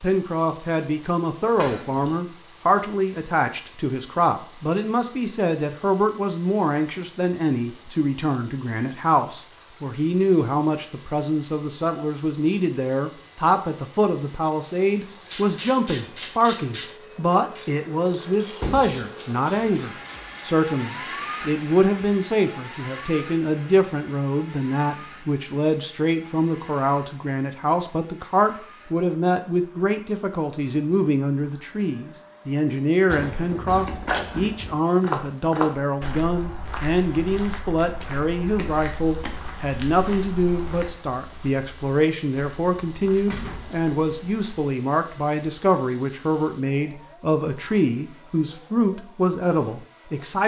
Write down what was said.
Pencroft had become a thorough farmer, heartily attached to his crop. But it must be said that Herbert was more anxious than any to return to Granite House, for he knew how much the presence of the settlers was needed there. Top at the foot of the palisade was jumping, barking, but it was with pleasure, not anger. Certainly it would have been safer to have taken a different road than that which led straight from the corral to Granite House, but the cart would have met with great difficulties in moving under the trees. The engineer and Pencroft, each armed with a double-barreled gun, and Gideon Spilett carrying his rifle, had nothing to do but start. The exploration therefore continued, and was usefully marked by a discovery which Herbert made of a tree whose fruit was edible. Excited